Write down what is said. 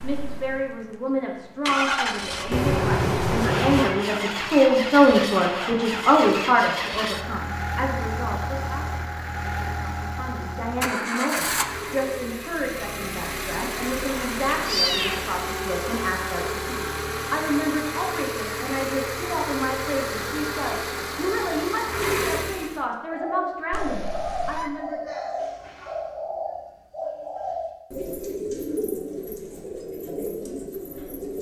Mrs. Ferry was a woman of strong courage, and her anger was of the cold, stony sort, which is always hardest to overcome. As a result, this happened. Diana Canova, just encouraged that in that dress, and looking exactly like the proper situation asked us to see. I remembered everything, and I just stood up in my place and she said, "Marilla, you must see that chili sauce. There was a mouse drowning." I remembered that.